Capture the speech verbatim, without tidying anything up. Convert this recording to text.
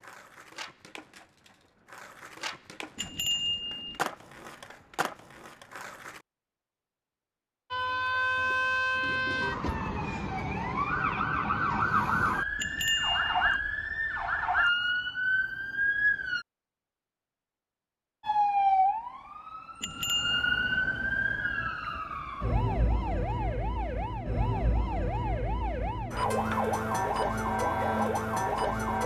Wow.